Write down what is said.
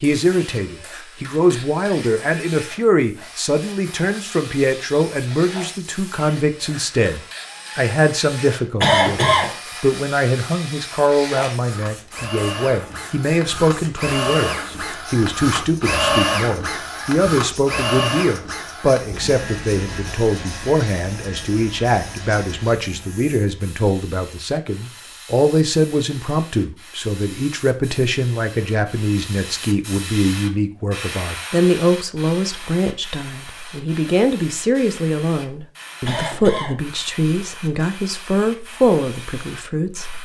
He is irritated. He grows wilder and, in a fury, suddenly turns from Pietro and murders the 2 convicts instead. I had some difficulty with him, but when I had hung his collar round my neck, he gave way. He may have spoken 20 words. He was too stupid to speak more. The others spoke a good deal, but except that they had been told beforehand as to each act about as much as the reader has been told about the second, all they said was impromptu, so that each repetition, like a Japanese netsuke, would be a unique work of art. Then the oak's lowest branch died, and he began to be seriously alarmed. He went at the foot of the beech trees and got his fur full of the prickly fruits.